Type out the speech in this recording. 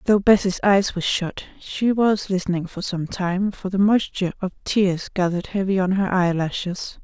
Though Bessie's eyes were shut, she was listening for some time, for the moisture of tears gathered heavy on her eyelashes.